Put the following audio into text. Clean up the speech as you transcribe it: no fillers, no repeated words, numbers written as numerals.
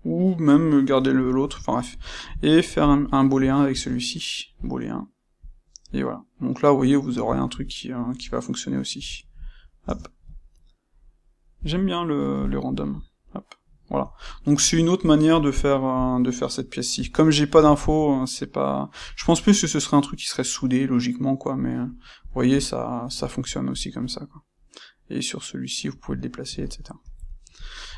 ou même garder l'autre, enfin bref, et faire un booléen avec celui-ci, booléen, et voilà. Donc là, vous voyez, vous aurez un truc qui va fonctionner aussi. Hop. J'aime bien le random. Hop. Voilà. Donc c'est une autre manière de faire cette pièce-ci. Comme j'ai pas d'infos, c'est pas... Je pense plus que ce serait un truc qui serait soudé, logiquement, quoi, mais vous voyez, ça fonctionne aussi comme ça, quoi. Et sur celui-ci, vous pouvez le déplacer, etc.